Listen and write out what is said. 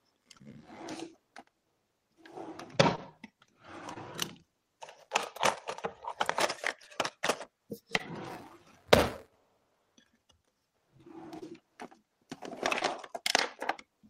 (no speech)